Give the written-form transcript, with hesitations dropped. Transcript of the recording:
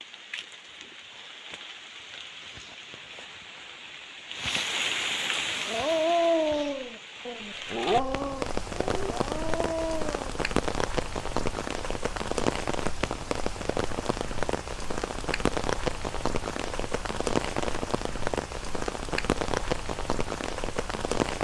(no speech)